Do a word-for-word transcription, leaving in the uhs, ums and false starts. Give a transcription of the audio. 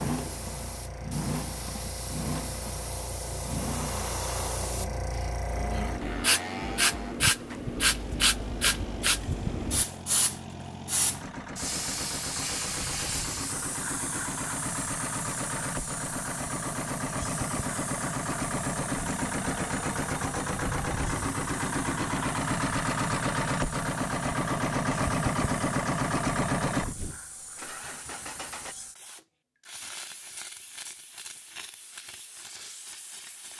(no speech)